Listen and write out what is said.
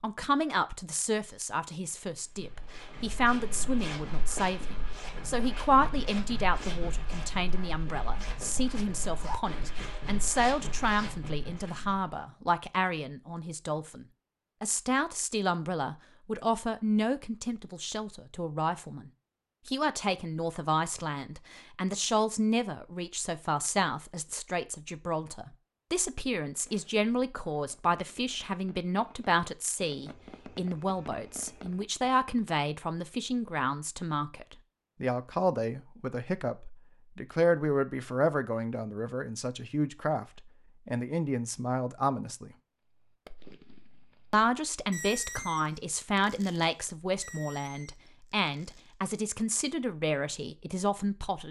On coming up to the surface after his first dip, he found that swimming would not save him, so he quietly emptied out the water contained in the umbrella, seated himself upon it, and sailed triumphantly into the harbour like Arion on his dolphin. A stout steel umbrella would offer no contemptible shelter to a rifleman. You are taken north of Iceland, and the shoals never reach so far south as the Straits of Gibraltar. This appearance is generally caused by the fish having been knocked about at sea in the wellboats, in which they are conveyed from the fishing grounds to market. The alcalde, with a hiccup, declared we would be forever going down the river in such a huge craft, and the Indian smiled ominously. The largest and best kind is found in the lakes of Westmoreland, and, as it is considered a rarity, it is often potted